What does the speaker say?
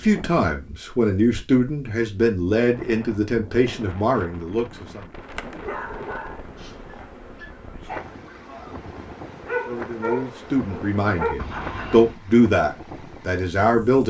few times when a new student has been led into the temptation of marring the looks of some. Heard an old student remind him, "Don't do that. That is our building."